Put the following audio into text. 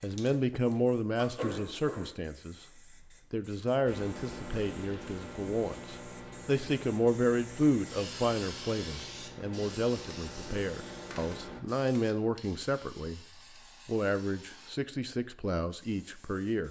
As men become more the masters of circumstances, their desires anticipate mere physical wants. They seek a more varied food of finer flavor and more delicately prepared. 9 men working separately will average 66 plows each per year.